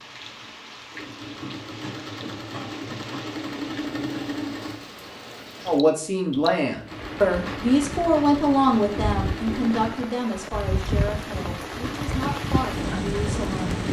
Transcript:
Oh, what seemed bland. These four went along with them and conducted them as far as Jericho, which is not far from Jerusalem.